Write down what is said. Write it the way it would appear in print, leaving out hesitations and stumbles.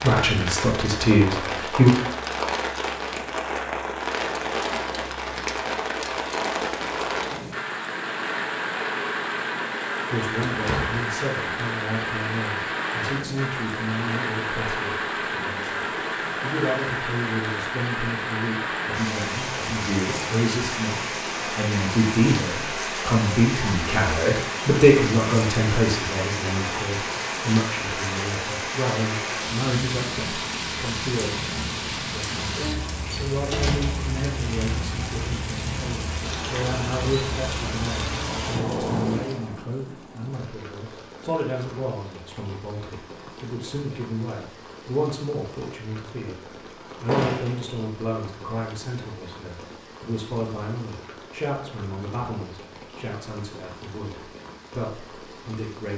Gradually stopped his tears. There was one day he and Cedric hung around for a meal, and took Sam-Tree from the moment they requested an answer. He would often tell you what he was going to make for the week. Everybody did as he smoked. And now to dinner. Come beat me, coward. But Dick had not gone 10 paces ere his name was called. The merchant was in the water. Well, marriage is upset. Comes too early. But what I mean in every agency for keeping some colour. Go out and have a look at that young lad. Change between me and my clothing and my poor girl. Folly doesn't boil me, strongly bolted. It would sooner give me way. But once more fortune interfered. Only a thunderstorm of blows, the cry of a sentinel was heard. It was followed by another. Shouts went on the battlements. Shouts answered out of the wood. But, and Dick